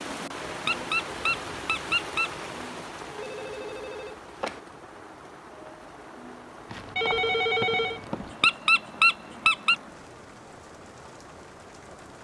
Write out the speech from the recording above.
(no speech)